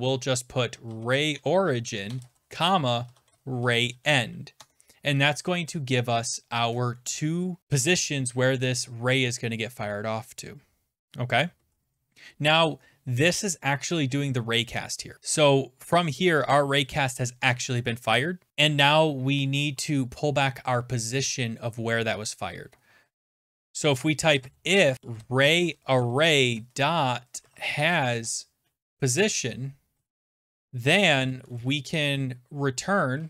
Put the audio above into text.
we'll just put ray origin, comma, ray end. And that's going to give us our 2 positions where this ray is going to get fired off to. Okay. Now, this is actually doing the raycast here. So from here, our raycast has actually been fired. And now we need to pull back our position of where that was fired. So if we type if ray array dot has position, then we can return